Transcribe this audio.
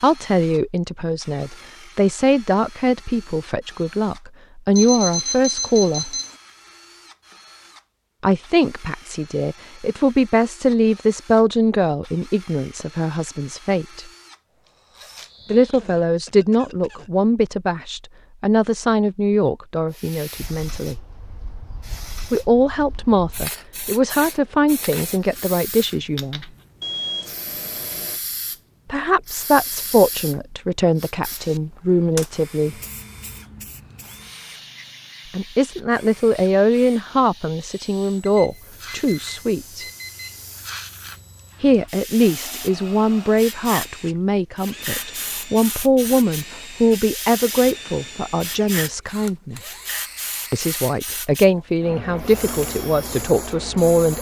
"I'll tell you," interposed Ned. "They say dark-haired people fetch good luck, and you are our first caller." "I think, Patsy dear, it will be best to leave this Belgian girl in ignorance of her husband's fate." The little fellows did not look one bit abashed, another sign of New York, Dorothy noted mentally. "We all helped Martha. It was hard to find things and get the right dishes, you know." "Perhaps that's fortunate," returned the captain ruminatively. "And isn't that little Aeolian harp on the sitting-room door too sweet? Here, at least, is one brave heart we may comfort, one poor woman who will be ever grateful for our generous kindness." Mrs. White, again feeling how difficult it was to talk to a small and